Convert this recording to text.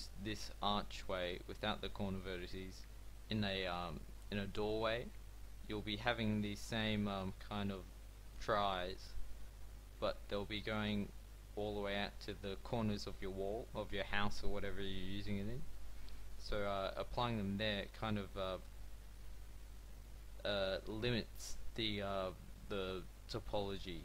this archway without the corner vertices in a doorway, you'll be having the same kind of tries, but they'll be going all the way out to the corners of your wall, of your house, or whatever you're using it in. So applying them there kind of limits the topology